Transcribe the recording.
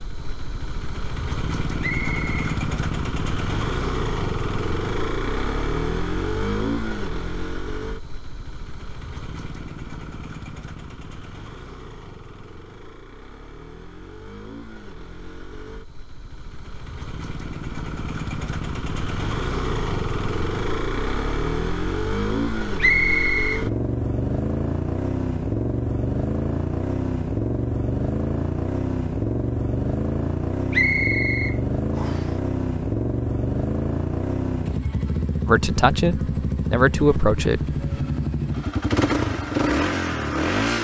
Never to touch it, never to approach it.